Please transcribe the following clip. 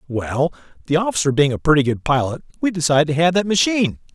Well, the officer being a pretty good pilot, we decided to have that machine.